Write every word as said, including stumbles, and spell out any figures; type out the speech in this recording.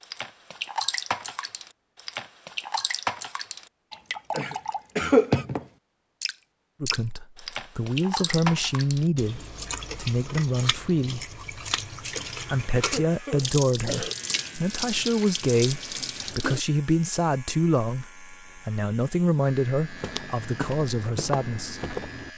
Broken. The wheels of her machine needed to make them run freely, and Petya adored her. Natasha was gay because she had been sad too long, and now nothing reminded her of the cause of her sadness.